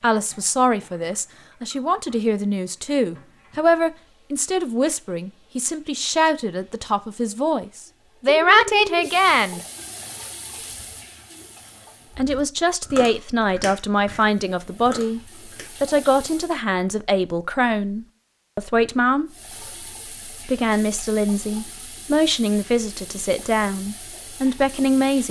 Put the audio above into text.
Alice was sorry for this, as she wanted to hear the news too. However, instead of whispering, he simply shouted at the top of his voice. "They're at it again!" And it was just the 8th night after my finding of the body that I got into the hands of Abel Crone. "Thwaite, ma'am?" began Mr. Lindsay, motioning the visitor to sit down, and beckoning Maisie